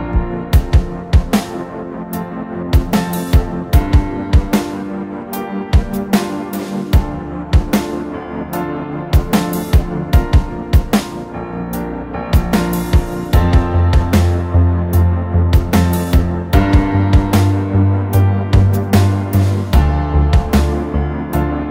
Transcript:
(no speech)